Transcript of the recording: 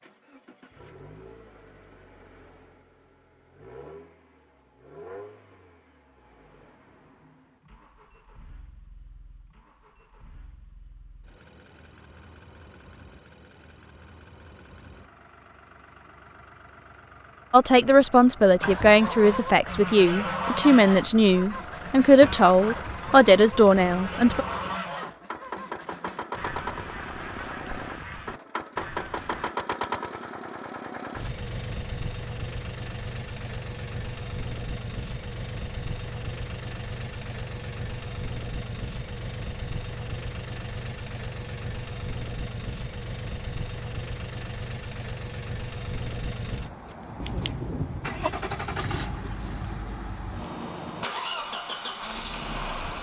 I'll take the responsibility of going through his effects with you, the two men that knew, and could have told, are dead as doornails, and